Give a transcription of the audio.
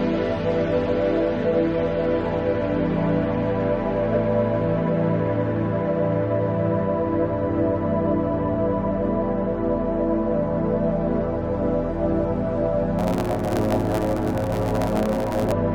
(no speech)